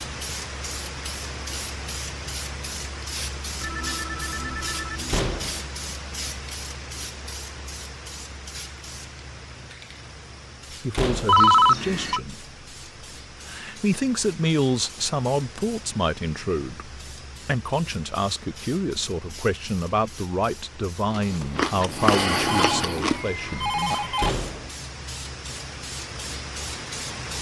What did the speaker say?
He follows his suggestion. Methinks at meals some odd thoughts might intrude, and conscience ask a curious sort of question about the right divine, how far we choose our flesh and blood.